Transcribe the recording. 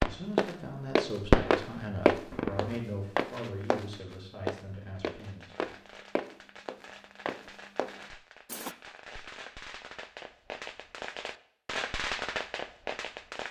As soon as I found that soapstone tying up, where I made no further use of the sights than to ascertain this.